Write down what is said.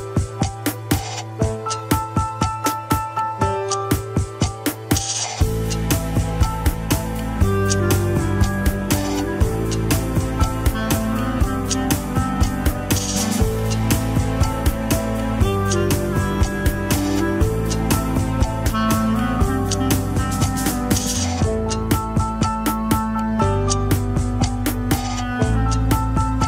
(no speech)